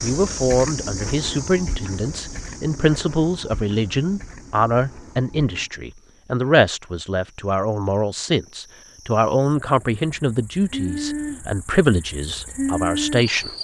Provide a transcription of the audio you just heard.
We were formed under his superintendence in principles of religion, honor, and industry, and the rest was left to our own moral sense, to our own comprehension of the duties and privileges of our station.